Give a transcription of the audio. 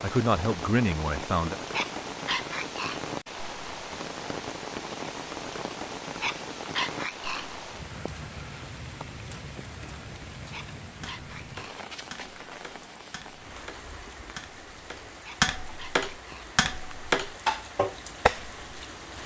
I could not help grinning when I found it.